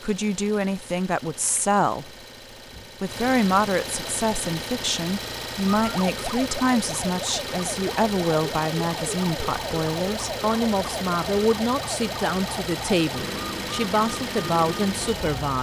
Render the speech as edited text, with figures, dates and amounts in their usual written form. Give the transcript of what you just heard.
Could you do anything that would sell? With very moderate success in fiction, you might make 3 times as much as you ever will by magazine potboilers. Onimov's mother would not sit down to the table. She bustled about and supervised.